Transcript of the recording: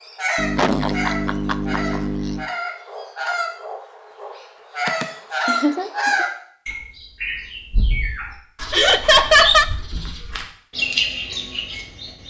(no speech)